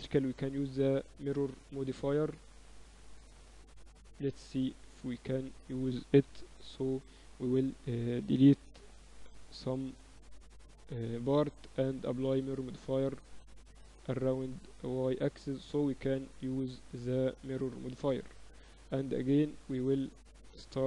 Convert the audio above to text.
we can use the mirror modifier. Let's see if we can use it. So we will delete some part and apply mirror modifier around y-axis so we can use the mirror modifier, and again we will start